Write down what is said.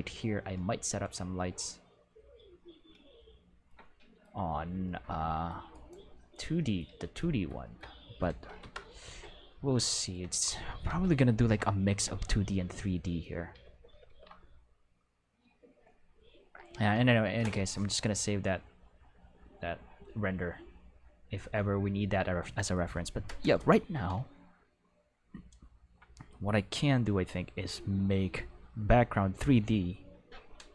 here I might set up some lights on the 2D one, but we'll see. It's probably gonna do like a mix of 2D and 3D here. Yeah, and anyway, in any case, I'm just gonna save that render if ever we need that as a reference. But yeah, right now what I can do, I think, is make background 3D